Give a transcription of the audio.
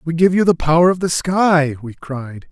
We give you the power of the sky, we cried.